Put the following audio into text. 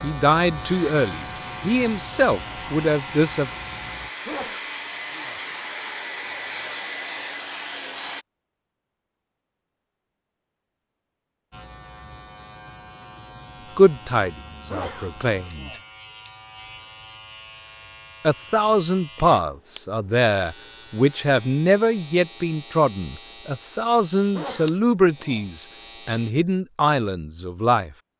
He died too early. He himself would have disappeared. Good tidings are proclaimed. 1,000 paths are there which have never yet been trodden, 1,000 salubrities and hidden islands of life.